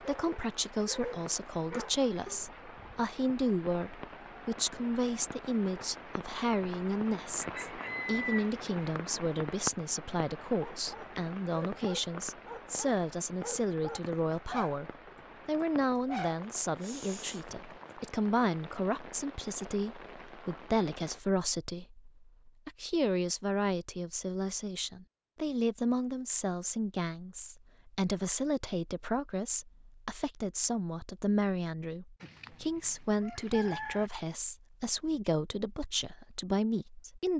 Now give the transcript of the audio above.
The Comprachicos were also called the Chelas, a Hindu word which conveys the image of harrying and nests, even in the kingdoms where their business supplied the courts, and on occasions served as an auxiliary to the royal power. They were now and then suddenly ill-treated. It combined corrupt simplicity with delicate ferocity, a curious variety of civilization. They lived among themselves in gangs, and to facilitate their progress, affected somewhat of the Merry Andrew. Kings went to the Elector of Hesse as we go to the butcher to buy meat. In